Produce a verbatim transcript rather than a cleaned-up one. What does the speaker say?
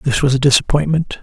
This was a disappointment.